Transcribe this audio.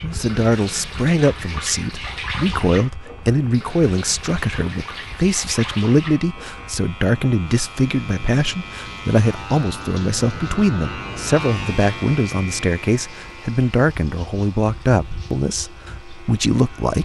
Sindaridal sprang up from her seat, recoiled, and in recoiling struck at her with a face of such malignity, so darkened and disfigured by passion, that I had almost thrown myself between them. Several of the back windows on the staircase had been darkened or wholly blocked up. Which you look like